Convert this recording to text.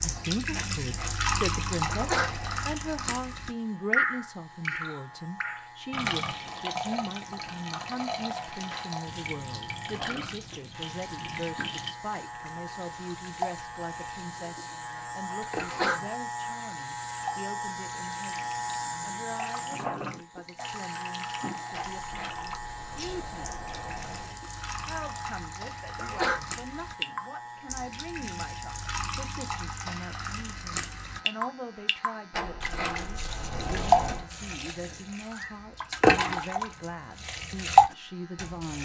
I think I could, said the Princess, and her heart being greatly softened towards him, she wished that he might become the handsomest prince in all the world. The two sisters were ready to burst with spite when they saw Beauty dressed like a princess and looking so very charming. She opened it in haste, and her eyes were dazzled by the splendour and taste of the apartment. "Beauty," said the Princess, "how comes it that you ask for nothing? What can I bring you, my child?" Her sisters came out to meet him, and although they tried to look grave, it was easy to see that in their hearts they were very glad. "Is she the divine?"